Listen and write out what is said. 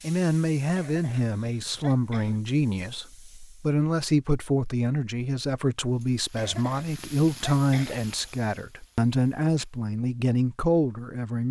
A man may have in him a slumbering genius, but unless he put forth the energy, his efforts will be spasmodic, ill-timed, and scattered, and as plainly getting colder every minute.